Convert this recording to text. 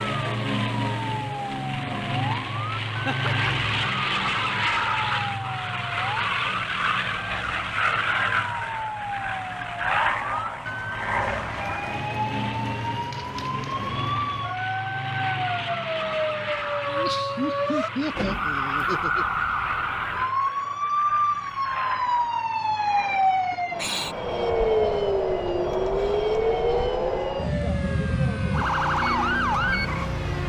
(no speech)